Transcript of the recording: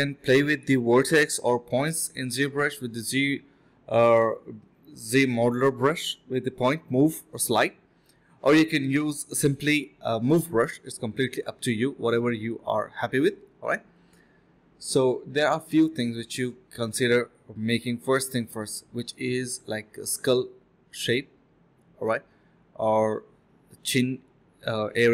and play with the vertex or points in ZBrush with the Z modeler brush with the point, move or slide, or you can use simply a move brush. It's completely up to you, whatever you are happy with. Alright, so there are a few things which you consider making first thing first, which is like a skull shape, alright, or chin area.